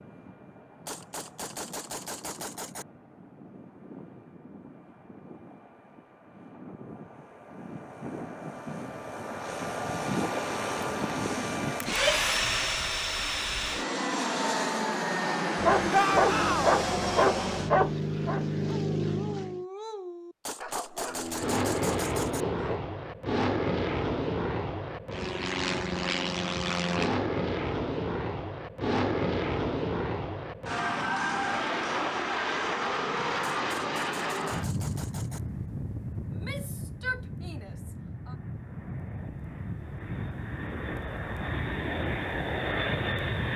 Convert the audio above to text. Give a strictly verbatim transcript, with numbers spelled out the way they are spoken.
(no speech)